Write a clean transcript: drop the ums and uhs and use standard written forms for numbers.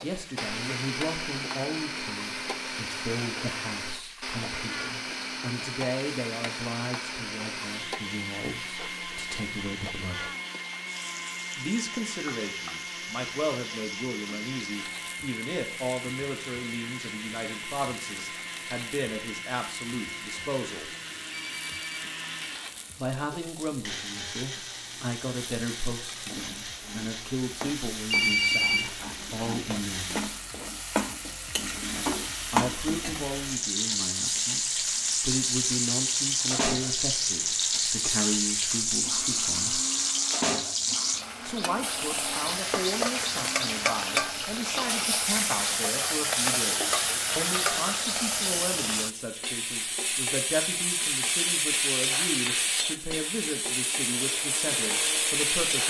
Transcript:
Yesterday, when we brought home all we could, we filled the house completely, and today they are obliged to wipe off the walls to take away the blood. These considerations might well have made William uneasy, even if all the military means of the United Provinces had been at his absolute disposal. By having grumbled a little, I got a better post for them, and have killed 2 boars in the second, all in there. I approve of all you do in my absence, but it would be nonsense and appear effective to carry your scruples too far. So Whitefoot found a hole in his camp nearby and decided to camp out there for a few days. Only a constitutional remedy in such cases was that deputies from the cities which were agreed should pay a visit to the city which dissented for the purpose